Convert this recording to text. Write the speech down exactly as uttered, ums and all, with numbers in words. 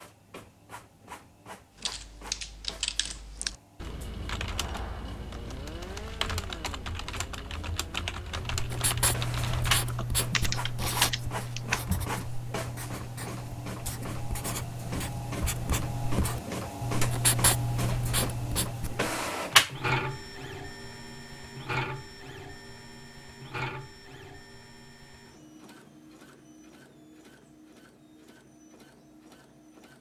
(no speech)